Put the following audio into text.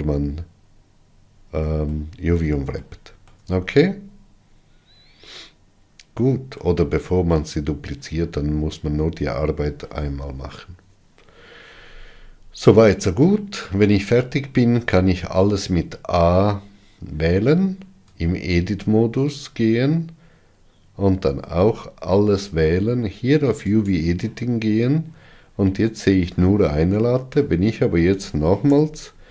man UV umwrappt. Okay? Gut, oder bevor man sie dupliziert, dann muss man nur die Arbeit einmal machen. Soweit, so gut. Wenn ich fertig bin, kann ich alles mit A wählen, im Edit-Modus gehen und dann auch alles wählen, hier auf UV Editing gehen und jetzt sehe ich nur eine Latte. Wenn ich aber jetzt nochmals